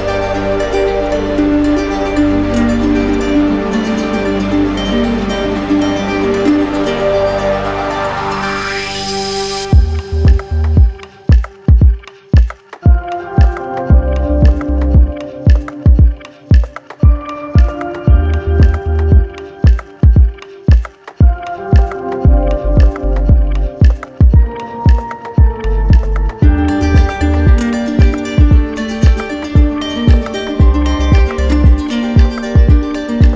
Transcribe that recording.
(no speech)